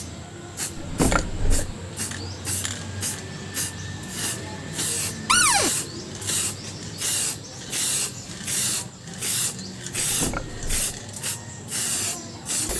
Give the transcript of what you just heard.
(no speech)